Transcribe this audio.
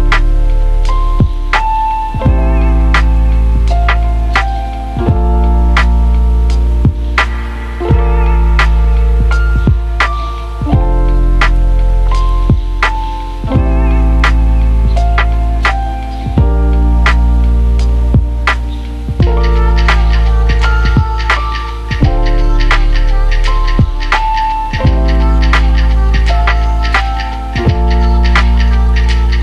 (no speech)